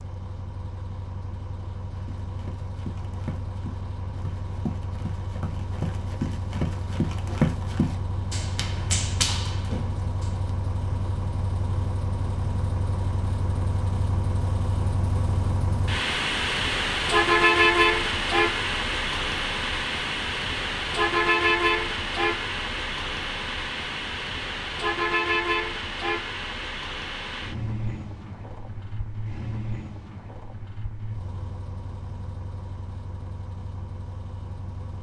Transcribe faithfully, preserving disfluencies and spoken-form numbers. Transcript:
(no speech)